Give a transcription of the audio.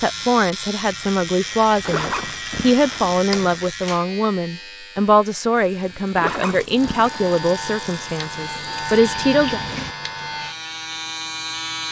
that Florence had had some ugly flaws in it. He had fallen in love with the wrong woman, and Baldassare had come back under incalculable circumstances. But as Tito